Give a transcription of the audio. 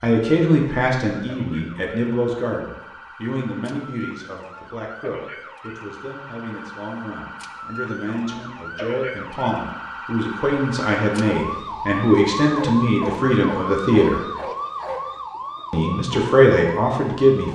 I occasionally passed an evening at Niblo's garden, viewing the many beauties of the Black Quill, which was then having its long run, under the management of Joel and Palmer, whose acquaintance I had made, and who extended to me the freedom of the theater. Mr. Fraley offered to give me